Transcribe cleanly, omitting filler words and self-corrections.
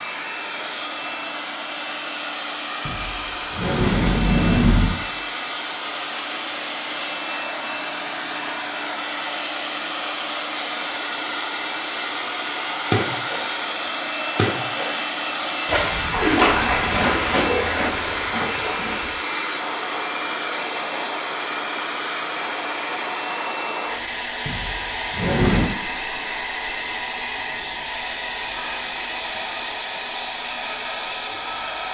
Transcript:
(no speech)